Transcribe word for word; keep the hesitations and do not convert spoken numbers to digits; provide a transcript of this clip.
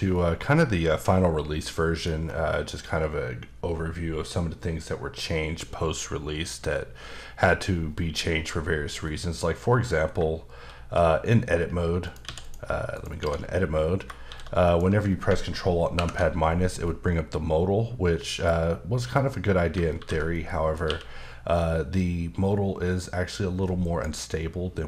to uh, kind of the uh, final release version, uh, just kind of an overview of some of the things that were changed post-release that had to be changed for various reasons. Like, for example, uh, in edit mode, uh, let me go in edit mode. Uh, whenever you press Control Alt Numpad minus, it would bring up the modal, which uh, was kind of a good idea in theory. However, uh, the modal is actually a little more unstable than